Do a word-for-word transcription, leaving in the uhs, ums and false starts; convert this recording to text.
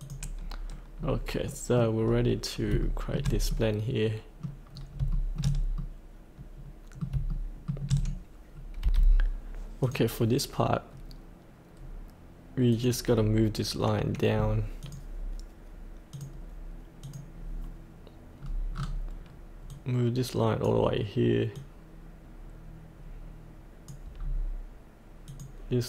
Okay, so we're ready to create this plan here. Okay, for this part, we just gotta move this line down. Move this line all the way here. This